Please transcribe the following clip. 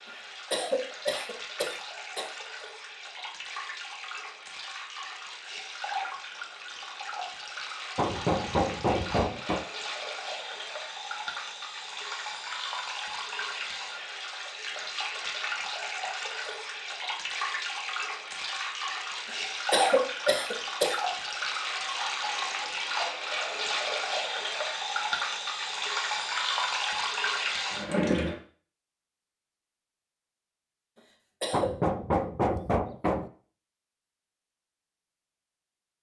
(no speech)